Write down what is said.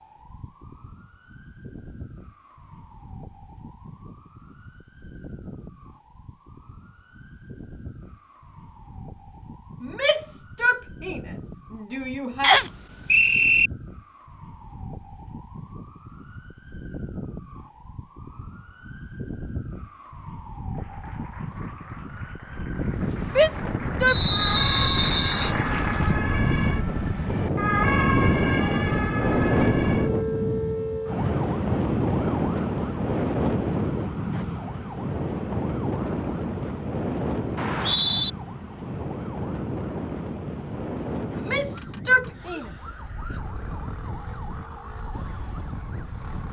Mr. Penis, do you have...